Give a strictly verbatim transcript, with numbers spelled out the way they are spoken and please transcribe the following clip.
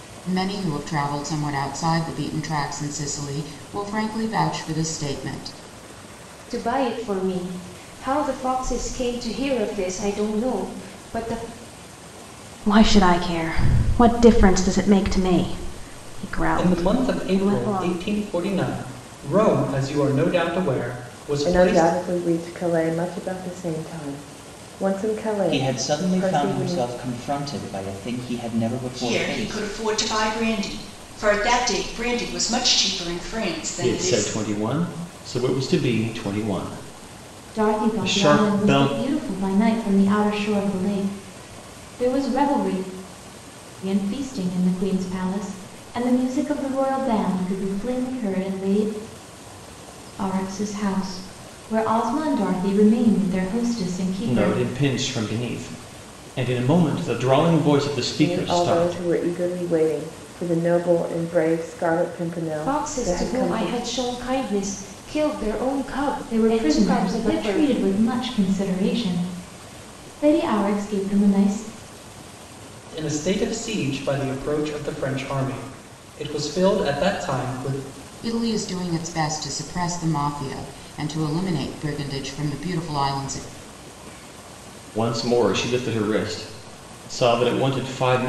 Many who have traveled somewhat outside the beaten tracks in Sicily will frankly vouch for this statement. To buy it for me. How the Foxes came to hear of this I don't know, but the... Why should I care? What difference does it make to me? He growled. In the month of April, eighteen forty-nine, Rome, as you are no doubt aware, was and placed... And undoubtedly reached Calais much about the same time. Once in Calais, he had suddenly found himself confronted by a thing he had never before faced. Here he could afford to buy brandy, for at that date brandy was much cheaper in France than it is. He had said twenty-one, so it was to be twenty-one. Dorothy thought the island was so beautiful by night from the outer shore of the lake. There was revelry and feasting in the Queen's palace, and the music of the royal band could be plainly heard in Lady Aurochs's house, where Ozma and Dorothy remained with their hostess and keeper. Note impinged from beneath, and in a moment the drawling voice of the speaker stopped. All those who were eagerly waiting for the noble and brave Scarlet Pimpernel. Foxes to whom I had shown kindness killed their own cub. They were prisoners, but treated with much consideration. Lady Aurochs gave them a nice... In a state of siege by the approach of the French army, it was filled at that time with... Italy is doing its best to suppress the mafia and to eliminate brigandage from the beautiful islands. Once more she lifted her wrist, saw that it wanted five